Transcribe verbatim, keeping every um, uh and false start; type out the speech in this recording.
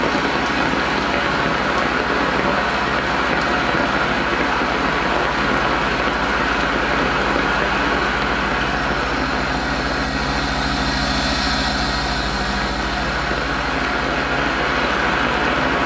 (no speech)